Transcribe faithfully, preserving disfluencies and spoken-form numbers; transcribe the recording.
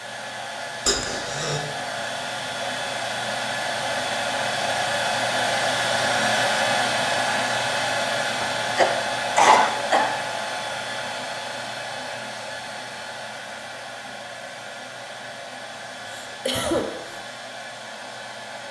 (no speech)